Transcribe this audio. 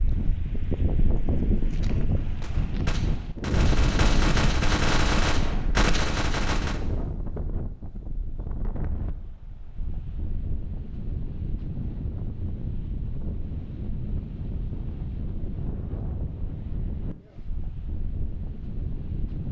(no speech)